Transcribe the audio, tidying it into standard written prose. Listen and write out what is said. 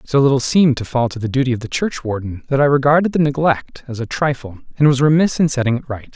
So little seemed to fall to the duty of the churchwarden that I regarded the neglect as a trifle, and was remiss in setting it right.